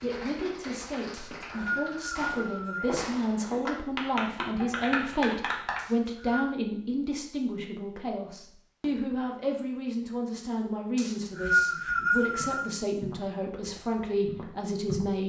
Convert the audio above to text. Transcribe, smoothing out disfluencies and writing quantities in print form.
Yet were it to state the whole scaffolding of this man's hold upon life and his own fate went down in indistinguishable chaos. You who have every reason to understand my reasons for this will accept the statement, I hope, as frankly as it is made.